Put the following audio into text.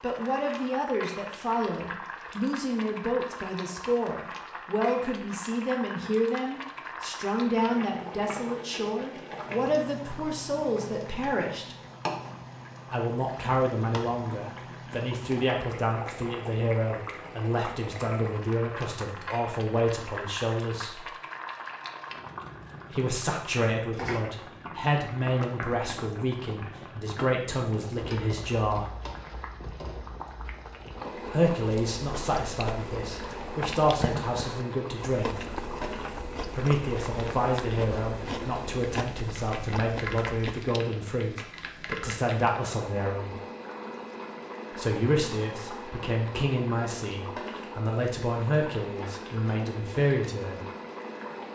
But what of the others that followed, losing their boats by the score? Well could we see them and hear them, strung down that desolate shore. What of the poor souls that perished? I will not carry them any longer. Then he threw the apples down at the feet of the hero, and left him standing with the unaccustomed, awful weight upon his shoulders. He was saturated with blood. Head, mane, and breast were reeking, and his great tongue was licking his jaw. Hercules, not satisfied with this, wished also to have something good to drink. Prometheus then advised the hero not to attempt himself to make the robbery of the golden fruit, but to send Atlas on the errand. So Eurystheus became king in Mycenae, and the later born Hercules remained inferior to him.